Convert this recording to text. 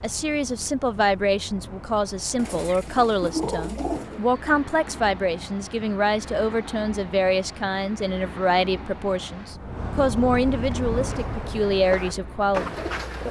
A series of simple vibrations will cause a simple or colorless tone, while complex vibrations, giving rise to overtones of various kinds and in a variety of proportions, cause more individualistic peculiarities of quality.